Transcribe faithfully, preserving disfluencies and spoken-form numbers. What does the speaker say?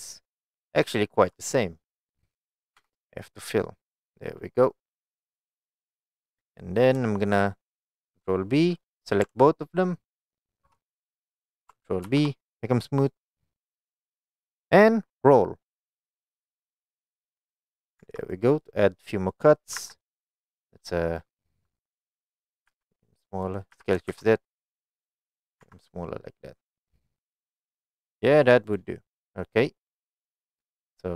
it's actually quite the same. I have to fill. There we go. And then I'm gonna Control B, select both of them. Control B, make them smooth. And roll. There we go. To add a few more cuts. It's a smaller. Scale shift Z. Smaller like that. Yeah, that would do. Okay.